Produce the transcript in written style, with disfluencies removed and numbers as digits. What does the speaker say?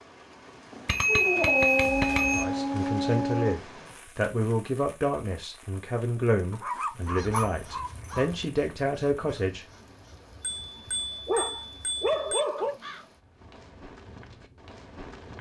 Nice and content to live, that we will give up darkness and cavern gloom and live in light. Then she decked out her cottage.